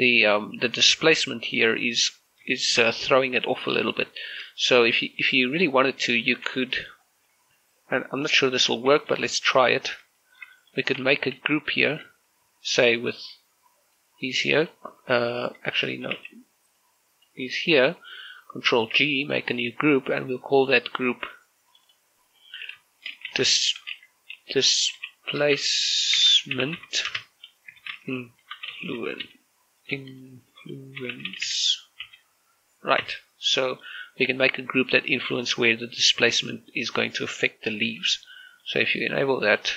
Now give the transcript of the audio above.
the displacement here is throwing it off a little bit. So if you really wanted to, you could, and I'm not sure this will work, but let's try it. We could make a group here, say with these here. Actually no, these here. Control G, make a new group, and we'll call that group displacement influence. Right, so we can make a group that influence where the displacement is going to affect the leaves. So if you enable that,